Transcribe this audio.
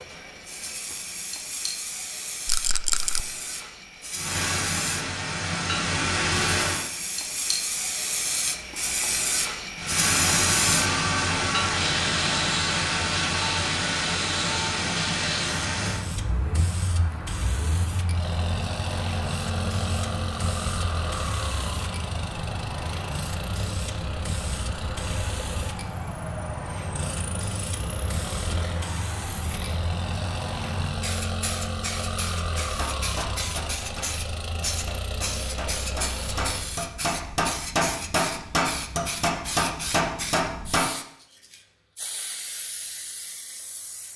(no speech)